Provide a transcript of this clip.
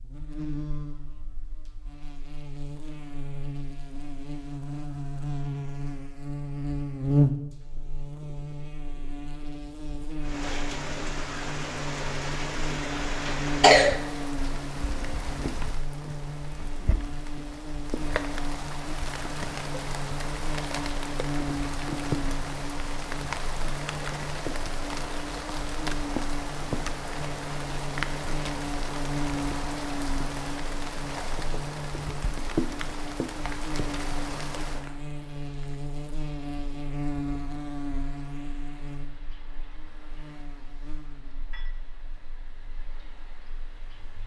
(no speech)